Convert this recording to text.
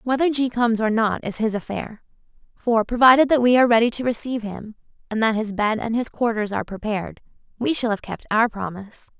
Whether G comes or not is his affair. For, provided that we are ready to receive him, and that his bed and his quarters are prepared, we shall have kept our promise.